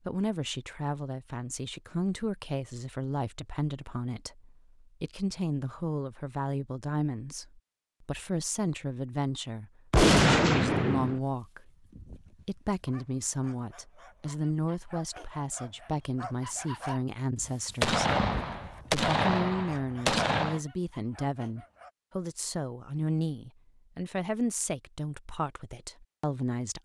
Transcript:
but whenever she travelled at fancy, she clung to her case as if her life depended upon it. It contained the whole of her valuable diamonds. But for a centre of adventure, was the long walk. It beckoned me somewhat, as the Northwest Passage beckoned my seafaring ancestors. The buccaneering mariners of Elizabethan Devon. Hold it so, on your knee, and for heaven's sake don't part with it. Galvanized